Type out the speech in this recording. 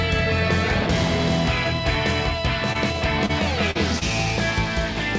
(no speech)